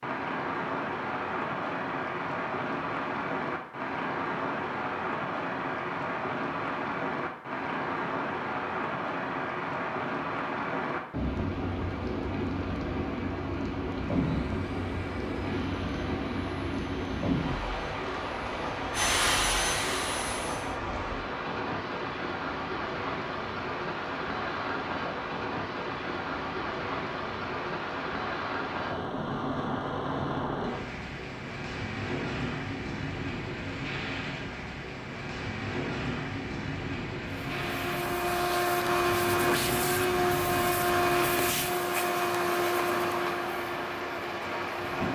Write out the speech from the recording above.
(no speech)